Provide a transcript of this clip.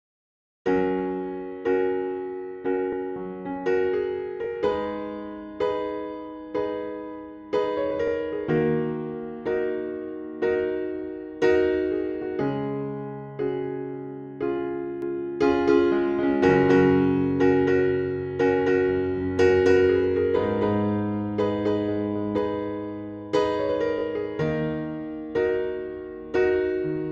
(no speech)